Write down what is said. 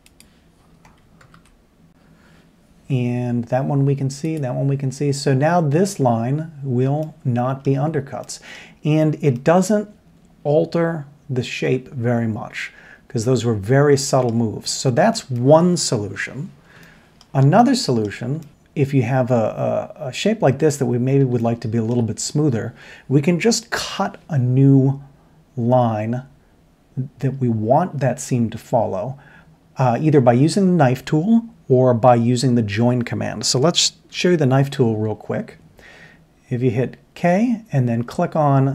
And that one we can see, that one we can see. So now this line will not be undercuts. And it doesn't alter the shape very much because those were very subtle moves. So that's one solution. Another solution, if you have a shape like this that we maybe would like to be a little bit smoother, we can just cut a new line that we want that seam to follow, either by using the knife tool or by using the join command. So let's show you the knife tool real quick. If you hit K and then click on